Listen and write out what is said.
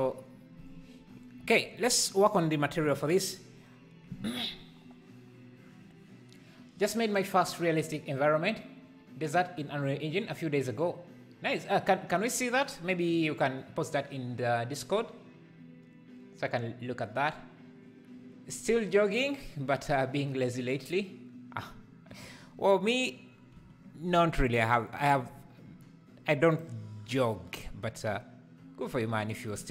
Okay, let's work on the material for this. Just made my first realistic environment. There's that in Unreal Engine a few days ago. Nice. Can we see that? Maybe you can post that in the Discord so I can look at that. Still jogging, but being lazy lately. Well, me, not really. I don't jog, but good for you, man, if you're still